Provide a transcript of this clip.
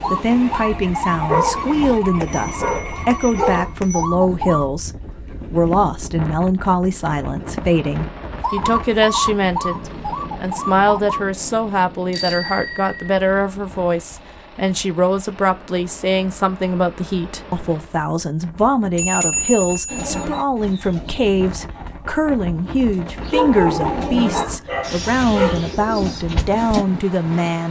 The thin piping sound squealed in the dusk, echoed back from the low hills, were lost in melancholy silence, fading. He took it as she meant it, and smiled at her so happily that her heart got the better of her voice, and she rose abruptly, saying something about the heat. Awful thousands vomiting out of hills, sprawling from caves, curling huge fingers of beasts around and about and down to the man